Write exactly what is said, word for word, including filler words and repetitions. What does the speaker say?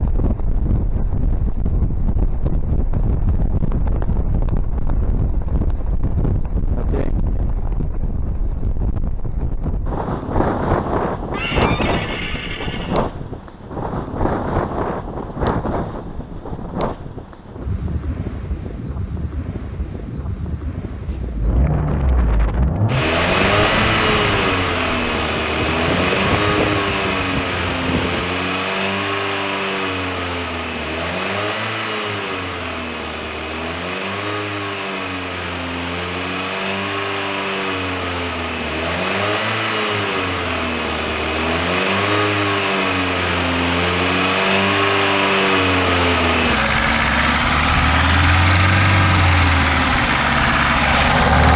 Okay.